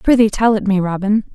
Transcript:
Prithee tell it me, Robin.